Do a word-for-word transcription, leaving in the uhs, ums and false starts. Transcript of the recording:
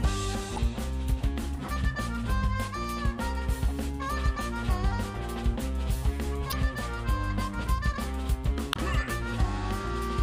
(no speech)